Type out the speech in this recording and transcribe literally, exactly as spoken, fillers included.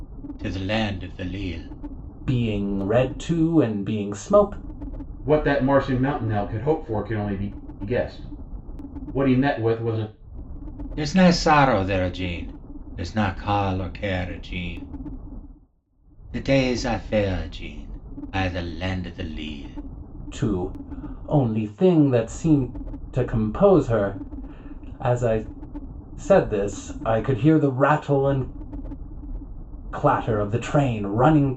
to the land of Valil. Being read to and being smoked. What that Martian mountain elk could hope for can only be guessed. What he met with was a... There's no sorrow there, Jean. There's no call or care, Jean. The days are fair, Jean, by the land of the Lille. To only thing that seemed to compose her. As I said this, I could hear the rattle and clatter of the train running